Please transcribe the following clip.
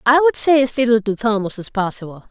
I would say as little to Thomas as possible.